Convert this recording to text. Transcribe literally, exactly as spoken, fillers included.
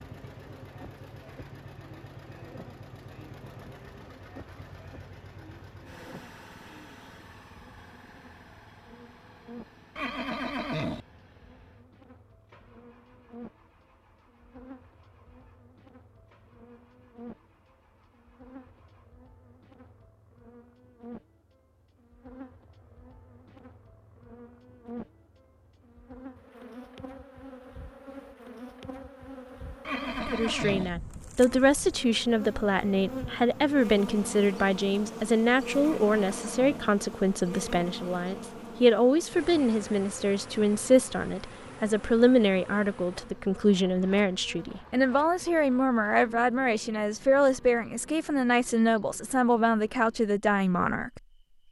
Though the restitution of the Palatinate had ever been considered by James as a natural or necessary consequence of the Spanish alliance, he had always forbidden his ministers to insist on it as a preliminary article to the conclusion of the marriage treaty. An involuntary murmur of admiration at his fearless bearing escaped from the knights and nobles assembled round the couch of the dying monarch.